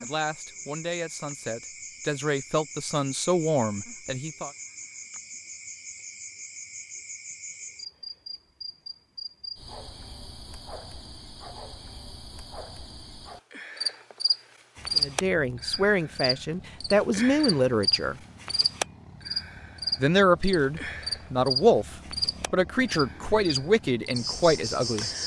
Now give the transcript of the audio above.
At last, one day at sunset, Desiree felt the sun so warm that he thought in a daring, swearing fashion that was new in literature. Then there appeared not a wolf, but a creature quite as wicked and quite as ugly.